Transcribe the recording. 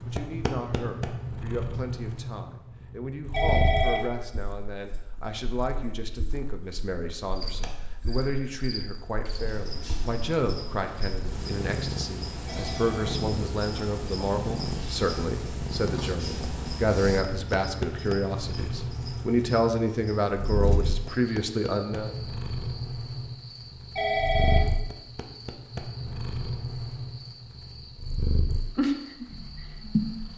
but you need not hurry, for you have plenty of time. And when you halt for a rest now and then, I should like you just to think of Miss Mary Saunderson, and whether you treated her quite fairly." "By Jove!" cried Kennedy, in an ecstasy, as Burger swung his lantern over the marble. "Certainly," said the German, gathering up his basket of curiosities. "When he tells anything about a girl which is previously unknown."